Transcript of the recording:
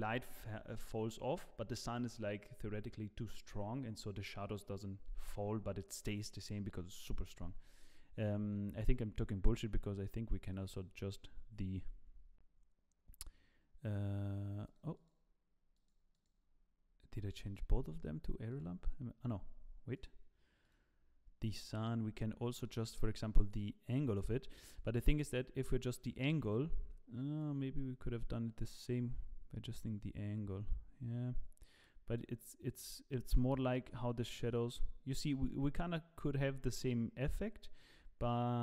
light falls off, but the sun is like theoretically too strong, and so the shadows doesn't fall, but it stays the same because it's super strong. I think I'm talking bullshit, because I think we can also adjust the oh, did I change both of them to area lamp? Oh no, wait. The sun, we can also adjust, for example, the angle of it. But the thing is that if we adjust the angle, maybe we could have done it the same by adjusting the angle. Yeah, but it's more like how the shadows, you see, we kind of could have the same effect, but